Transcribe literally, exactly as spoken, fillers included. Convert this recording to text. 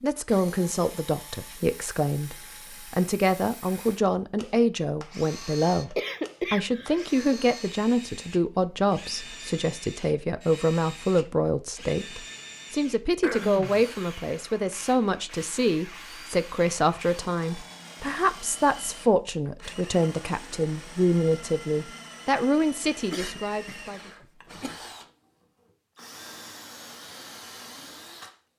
"Let's go and consult the doctor," he exclaimed, and together Uncle John and Ajo went below. "I should think you could get the janitor to do odd jobs," suggested Tavia over a mouthful of broiled steak. "Seems a pity to go away from a place where there's so much to see," said Chris after a time. "Perhaps that's fortunate," returned the captain ruminatively. "That ruined city described by the..."